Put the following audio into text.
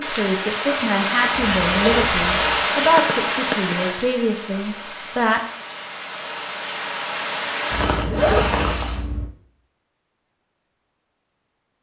proved that this man had been born in Liverpool about 62 years previously, but